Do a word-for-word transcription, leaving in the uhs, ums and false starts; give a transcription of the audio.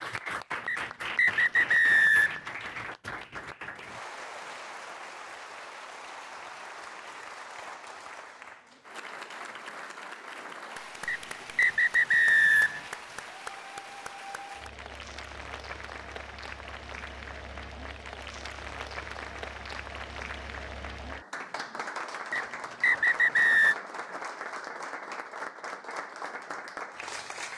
(no speech)